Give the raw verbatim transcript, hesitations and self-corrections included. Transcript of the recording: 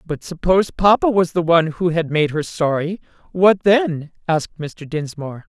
But suppose Papa was the one who had made her sorry, what then? Asked Mister Dinsmore.